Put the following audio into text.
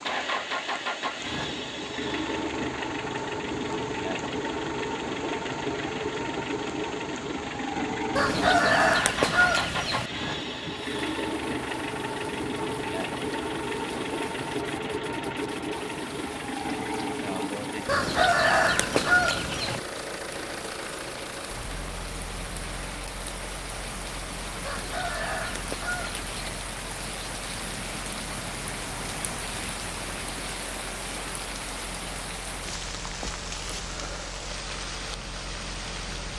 (no speech)